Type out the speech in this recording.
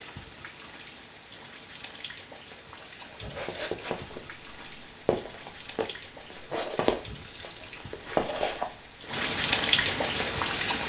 (no speech)